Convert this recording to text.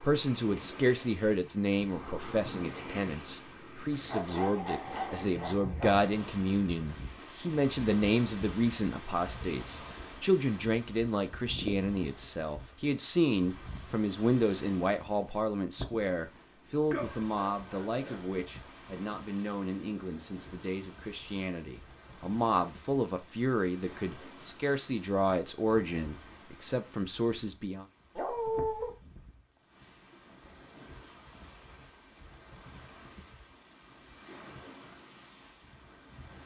Persons who had scarcely heard its name were professing its tenets. Priests absorbed it, as they absorbed God in communion. He mentioned the names of the recent apostates. Children drank it in like Christianity itself. He had seen, from his windows in Whitehall Parliament Square, filled with a mob the like of which had not been known in England since the days of Christianity. A mob full of a fury that could scarcely draw its origin, except from sources beyond